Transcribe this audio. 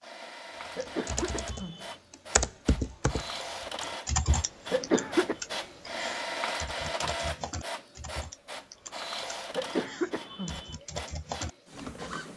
(no speech)